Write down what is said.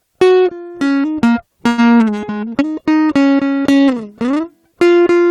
(no speech)